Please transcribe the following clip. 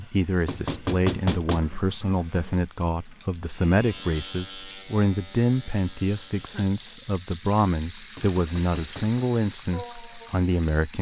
either as displayed in the one personal definite god of the Semitic races, or in the dim pantheistic sense of the Brahmins, there was not a single instance on the American